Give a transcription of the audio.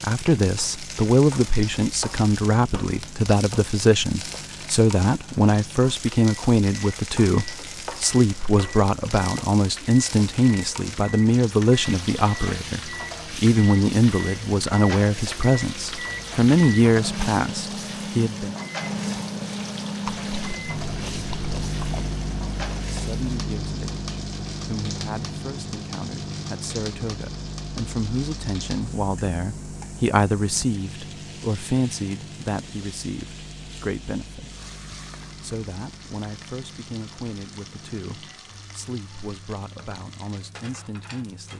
After this, the will of the patient succumbed rapidly to that of the physician, so that, when I first became acquainted with the two, sleep was brought about almost instantaneously by the mere volition of the operator, even when the invalid was unaware of his presence. For many years past, he had been 70 years of age, whom he had first encountered at Saratoga, and from whose attention, while there, he either received, or fancied that he received, great benefit. So that, when I first became acquainted with the two, sleep was brought about almost instantaneously